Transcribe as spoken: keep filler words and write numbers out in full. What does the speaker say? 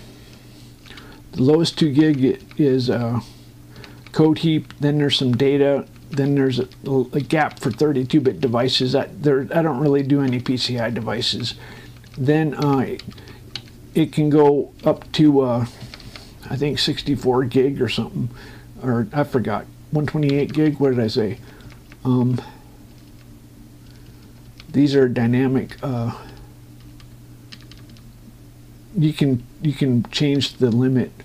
The lowest two gig is a code heap, then there's some data, then there's a, a gap for thirty-two bit devices. That there, I don't really do any P C I devices. Then uh, it can go up to uh, I think sixty-four gig or something, or I forgot, one twenty-eight gig. What did I say? Um, these are dynamic. Uh, you can you can change the limit